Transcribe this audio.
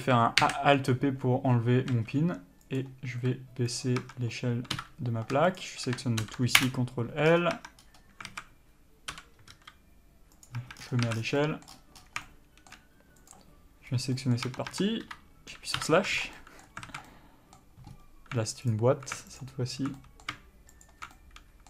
faire un Alt-P pour enlever mon pin. Et je vais baisser l'échelle de ma plaque. Je sélectionne le tout ici, CTRL-L. Je le mets à l'échelle. Je vais sélectionner cette partie. J'appuie sur Slash. Là, c'est une boîte, cette fois-ci.